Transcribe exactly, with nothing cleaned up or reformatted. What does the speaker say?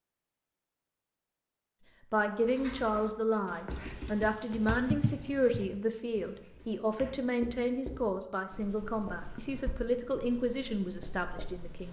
by giving Charles the lie, and after demanding security of the field, he offered to maintain his cause by single combat. A species of political inquisition was established in the kingdom.